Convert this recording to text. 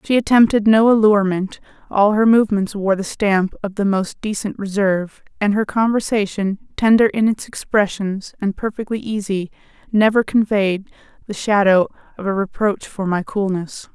She attempted no allurement, all her movements wore the stamp of the most decent reserve, and her conversation, tender in its expressions and perfectly easy, never conveyed the shadow of a reproach for my coolness.